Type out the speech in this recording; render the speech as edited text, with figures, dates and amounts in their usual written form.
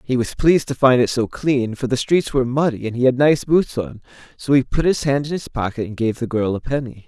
He was pleased to find it so clean, for the streets were muddy and he had nice boots on, so he put his hand in his pocket and gave the girl a penny.